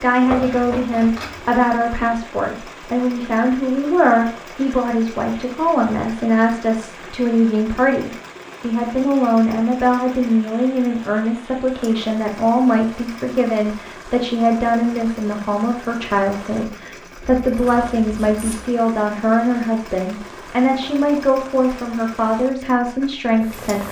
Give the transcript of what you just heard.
Guy had to go to him about our passport, and when he found who we were, he brought his wife to call on us and asked us to an evening party. We had been alone. Annabelle had been kneeling in an earnest supplication that all might be forgiven that she had done amiss in the home of her childhood, that the blessings might be sealed on her and her husband, and that she might go forth from her father's house in strength sent